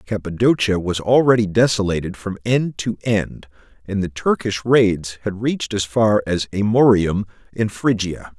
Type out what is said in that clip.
Cappadocia was already desolated from end to end, and the Turkish raids had reached as far as Amorium in Phrygia.